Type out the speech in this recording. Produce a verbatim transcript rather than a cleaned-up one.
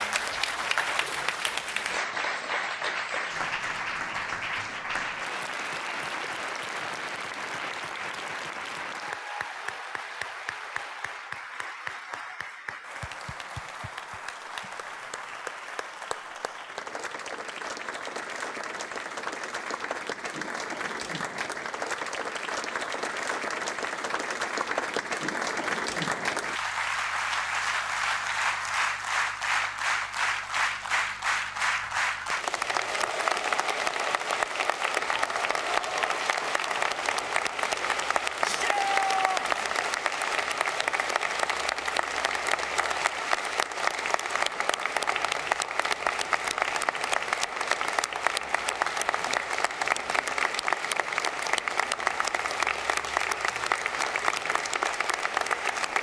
(no speech)